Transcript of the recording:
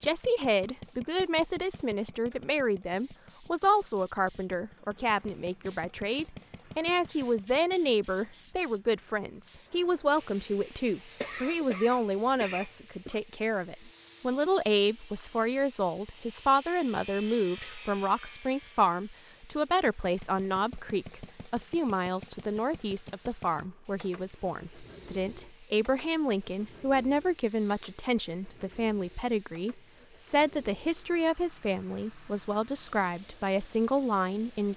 Jesse Head, the good Methodist minister that married them, was also a carpenter or cabinet maker by trade, and as he was then a neighbor, they were good friends. He was welcome to it too, for he was the only one of us that could take care of it. When little Abe was 4 years old, his father and mother moved from Rock Spring Farm to a better place on Knob Creek, a few miles to the northeast of the farm where he was born. President Abraham Lincoln, who had never given much attention to the family pedigree, said that the history of his family was well described by a single line in